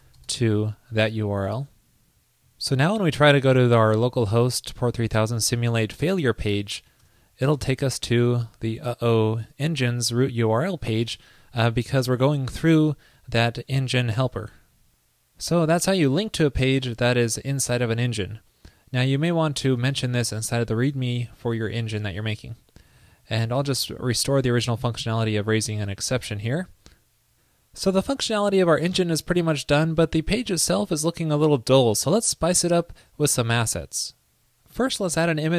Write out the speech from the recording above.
to that URL. So now when we try to go to our localhost port 3000 simulate failure page, it'll take us to the engine's root URL page because we're going through that engine helper. So that's how you link to a page that is inside of an engine. Now you may want to mention this inside of the README for your engine that you're making. And I'll just restore the original functionality of raising an exception here. So the functionality of our engine is pretty much done, but the page itself is looking a little dull, so let's spice it up with some assets. First, let's add an image